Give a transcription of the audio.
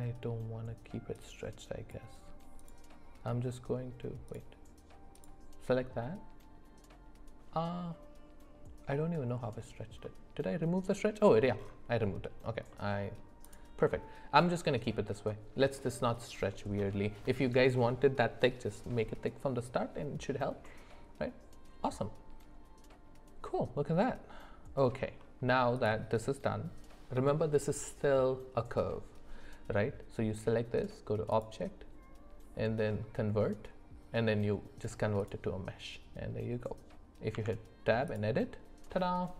I don't want to keep it stretched, I guess. I'm just going to select that. I don't even know how I stretched it. Did I remove the stretch? Oh yeah, I removed it. Okay, perfect. I'm just gonna keep it this way. Let's just not stretch weirdly. If you guys wanted that thick, just make it thick from the start and it should help, right? Awesome. Cool, look at that. Okay, now that this is done, remember this is still a curve, right? So you select this, go to object, and then convert, and then you just convert it to a mesh, and there you go. If you hit tab and edit, ta-da,